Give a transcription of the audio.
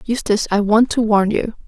Eustace, I want to warn you.